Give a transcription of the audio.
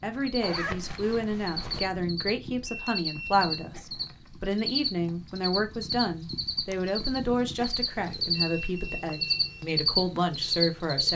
Every day the bees flew in and out, gathering great heaps of honey and flower dust. But in the evening, when their work was done, they would open the doors just a crack and have a peep at the eggs. We made a cold lunch served for our